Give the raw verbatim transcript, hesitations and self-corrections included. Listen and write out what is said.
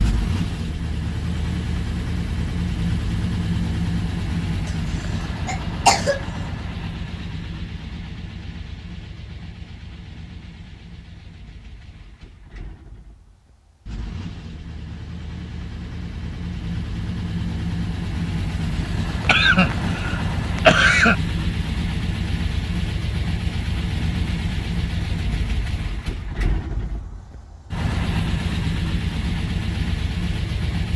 (no speech)